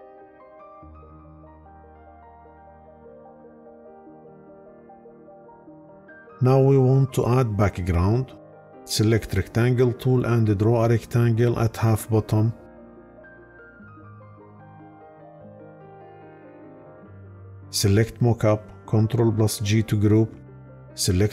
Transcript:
Now we want to add background. Select rectangle tool and draw a rectangle at half bottom. Select mockup, Ctrl+G to group. Select